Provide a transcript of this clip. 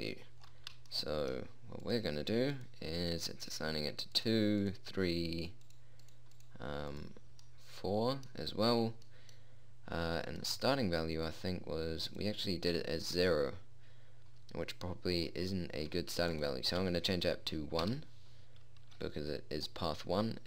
So what we're going to do is it's assigning it to 2, 3, 4 as well, and the starting value I think was, we actually did it as 0, which probably isn't a good starting value, so I'm going to change that to 1 because it is path 1,